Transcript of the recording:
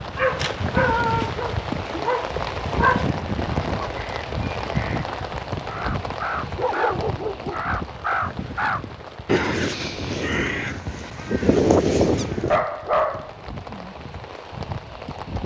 (no speech)